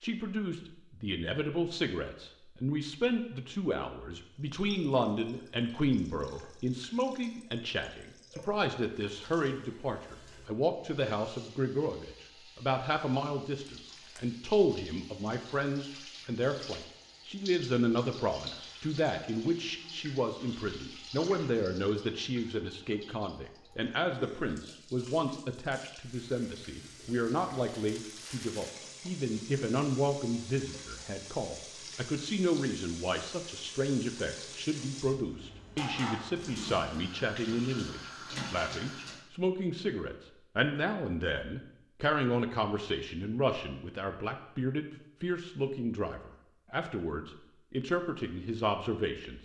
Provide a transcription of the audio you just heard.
She produced The Inevitable Cigarettes, and we spent the 2 hours between London and Queenborough in smoking and chatting. Surprised at this hurried departure, I walked to the house of Grigorovich, about half a mile distant, and told him of my friends and their plight. She lives in another province to that in which she was imprisoned. No one there knows that she is an escaped convict, and as the prince was once attached to this embassy, we are not likely to divulge. Even if an unwelcome visitor had called, I could see no reason why such a strange effect should be produced. She would sit beside me chatting in English, laughing, smoking cigarettes, and now and then carrying on a conversation in Russian with our black-bearded, fierce-looking driver, afterwards interpreting his observations